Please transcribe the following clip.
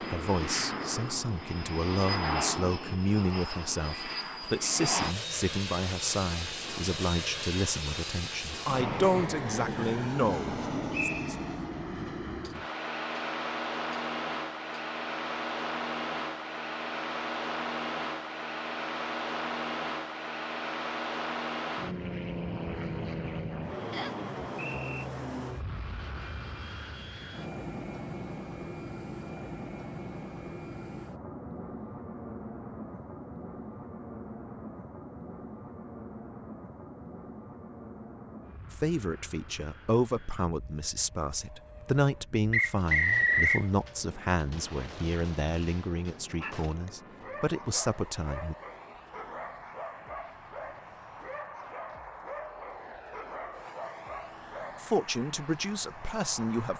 her voice so sunk into a low and slow communing with herself that Sissy, sitting by her side, was obliged to listen with attention. I don't exactly know. Favourite feature overpowered Mrs. Sparsit. The night being fine, little knots of hands were here and there lingering at street corners, but it was supper time. Fortune to produce a person you have